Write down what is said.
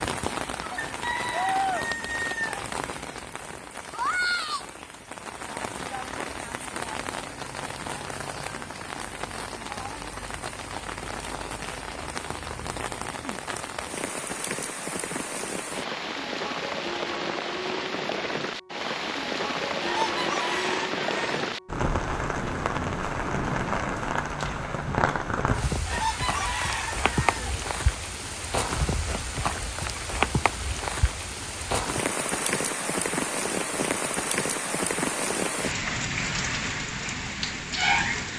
(no speech)